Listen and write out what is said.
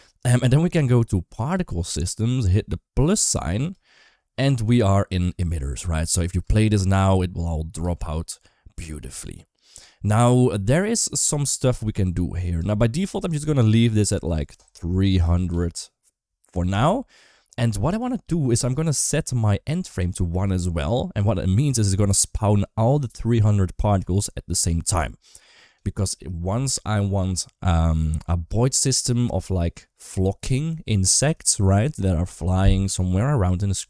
And then we can go to particle systems, hit the plus sign, and we are in emitters, right? So if you play this now, it will all drop out beautifully. Now, there is some stuff we can do here. Now, by default, I'm just going to leave this at like 300 for now. And what I want to do is I'm going to set my end frame to 1 as well. And what it means is it's going to spawn all the 300 particles at the same time. Because once I want a Boyd system of like flocking insects, right, that are flying somewhere around in